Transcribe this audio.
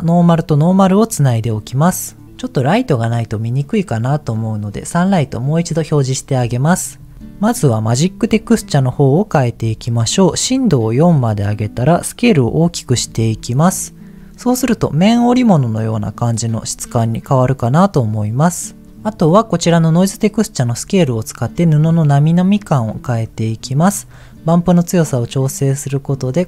ノーマルとノーマルをつないでおきます。ちょっとライトがないと見にくいかなと思うので、サンライトもう一度表示してあげます。まずはマジックテクスチャの方を変えていきましょう。深度を4まで上げたらスケールを大きくしていきます。そうすると綿織物のような感じの質感に変わるかなと思います。あとはこちらのノイズテクスチャのスケールを使って布のなみなみ感を変えていきます。バンプの強さを調整することで